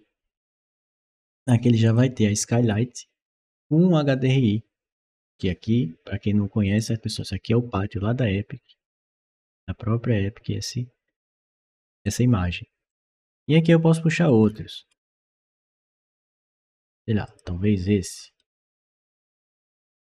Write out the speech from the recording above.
Aqui ele já vai ter a Skylight, um HDRI, que aqui, para quem não conhece, pessoal, isso aqui é o pátio lá da Epic, da própria Epic, essa imagem. E aqui eu posso puxar outros. Sei lá, talvez esse.